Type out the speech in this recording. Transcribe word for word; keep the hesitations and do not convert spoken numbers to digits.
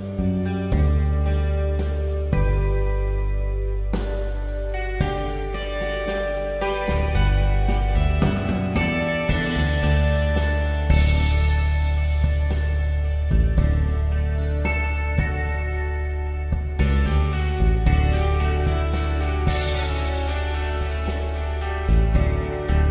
(no speech)